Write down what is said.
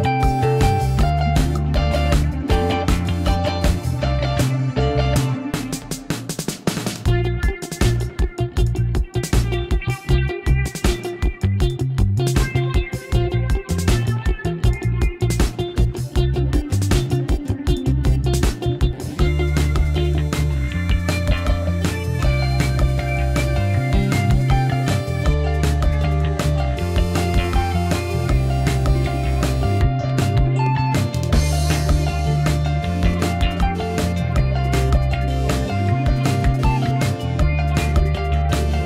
(no speech)